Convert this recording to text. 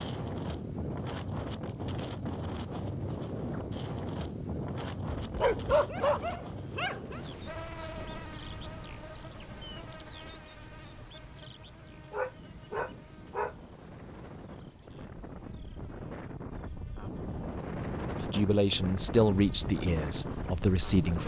Jubilation still reached the ears of the receding